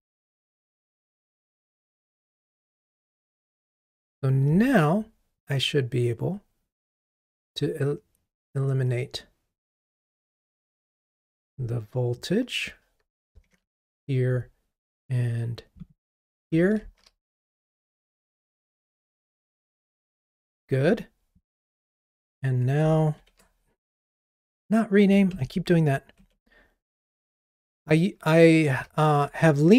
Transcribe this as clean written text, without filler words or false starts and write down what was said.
So now I should be able to eliminate the voltage here and here. Good. And now, not rename, I keep doing that. I have linked